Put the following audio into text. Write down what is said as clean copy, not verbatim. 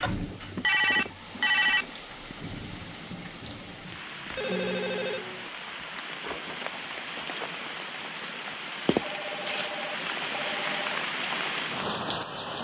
(no speech)